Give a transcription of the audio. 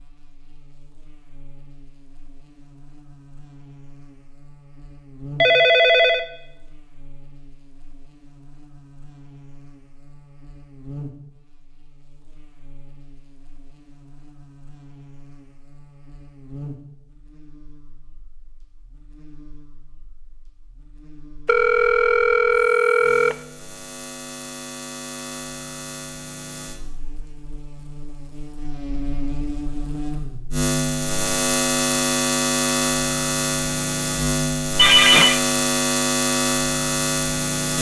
(no speech)